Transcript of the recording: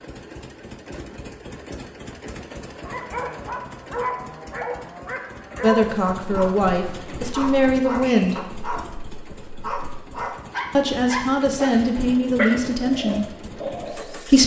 Weathercock for a wife is to marry the wind, such as condescend to pay me the least attention.